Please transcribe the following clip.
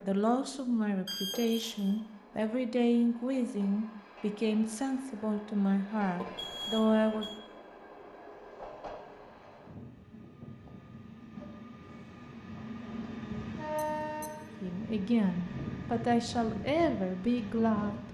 The loss of my reputation, every day increasing, became sensible to my heart, though I was him again. But I shall ever be glad